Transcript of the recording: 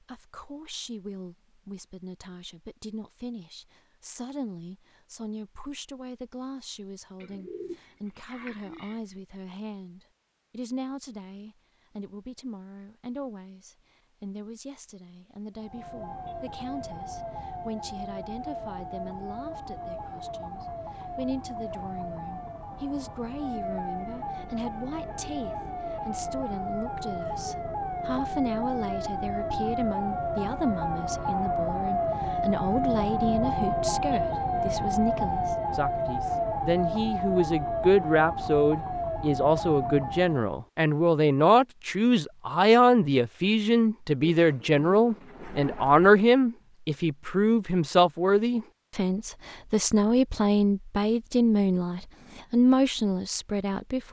"Of course she will," whispered Natasha, but did not finish. Suddenly, Sonia pushed away the glass she was holding and covered her eyes with her hand. "It is now today, and it will be tomorrow, and always. And there was yesterday and the day before." The Countess, when she had identified them and laughed at their costumes, went into the drawing room. He was grey, you remember, and had white teeth, and stood and looked at us. Half an hour later there appeared among the other mummers in the ballroom an old lady in a hooped skirt. This was Nicholas. Socrates. "Then he who is a good rhapsode is also a good general. And will they not choose Ion the Ephesian to be their general, and honor him, if he prove himself worthy?" Fence, the snowy plain bathed in moonlight, and motionless spread out before